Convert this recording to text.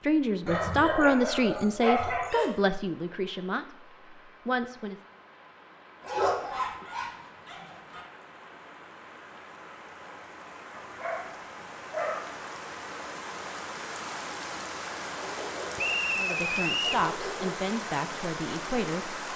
strangers would stop her on the street and say, "God bless you, Lucretia Mott." Once, when part of the current stops and bends back toward the equator,